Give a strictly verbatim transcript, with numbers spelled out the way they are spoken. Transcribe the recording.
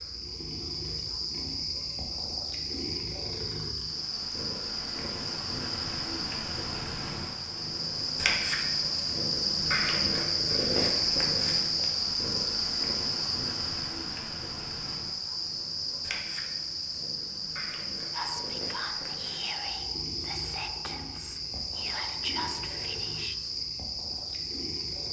Just finished.